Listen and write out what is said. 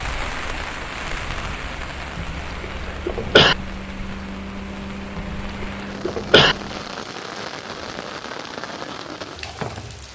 (no speech)